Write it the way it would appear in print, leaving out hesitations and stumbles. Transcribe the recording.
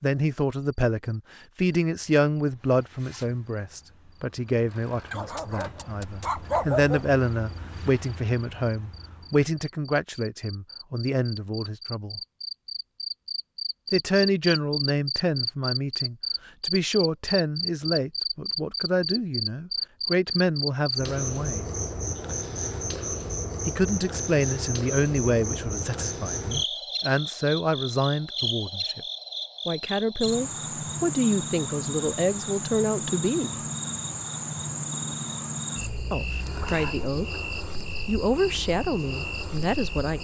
Then he thought of the pelican, feeding its young with blood from its own breast, but he gave no utterance to that either. And then of Eleanor, waiting for him at home, waiting to congratulate him on the end of all his trouble. The Attorney General named 10 for my meeting. To be sure, 10 is late, but what could I do, you know? Great men will have their own way. He couldn't explain it in the only way which would have satisfied me, and so I resigned the wardenship. Why, Caterpillar, what do you think those little eggs will turn out to be? Oh, cried the Oak, you overshadow me, and that is what I